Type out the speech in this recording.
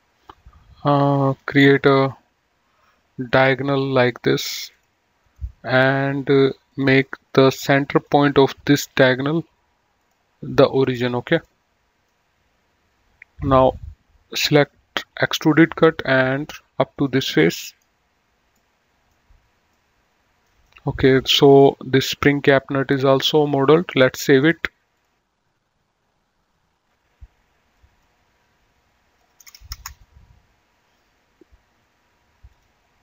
create a diagonal like this, and make the center point of this diagonal the origin. Okay, now select extruded cut and up to this face. Okay, so this spring cap nut is also modeled. Let's save it.